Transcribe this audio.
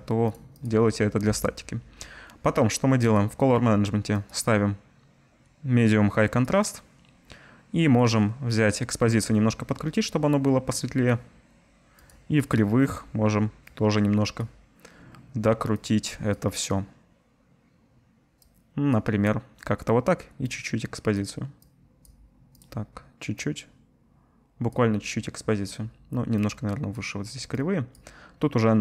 то делайте это для статики. Потом, что мы делаем? В Color Management ставим Medium High Contrast. И можем взять экспозицию, немножко подкрутить, чтобы оно было посветлее. И в кривых можем тоже немножко докрутить это все. Например, как-то вот так и чуть-чуть экспозицию. Так, чуть-чуть. Буквально чуть-чуть экспозицию. Ну, немножко, наверное, выше вот здесь кривые. Тут уже